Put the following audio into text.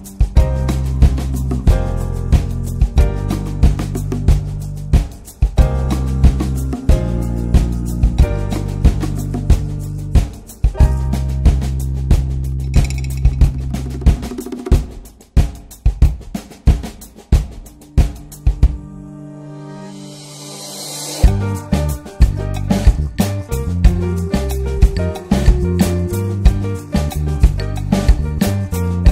(no speech)